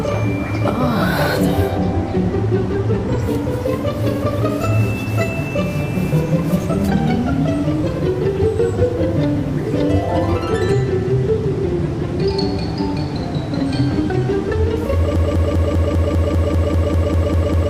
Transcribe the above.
(no speech)